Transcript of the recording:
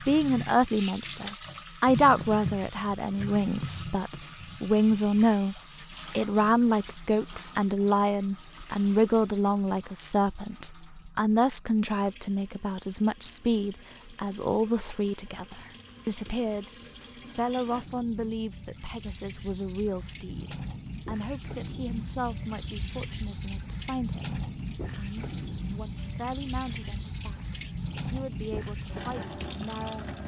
Being an earthly monster, I doubt whether it had any wings, but, wings or no, it ran like a goat and a lion, and wriggled along like a serpent, and thus contrived to make about as much speed as all the three together. Disappeared. Bellerophon believed that Pegasus was a real steed, and hoped that he himself might be fortunate enough to find him, and, once fairly mounted on his back, he would be able to fight with Mara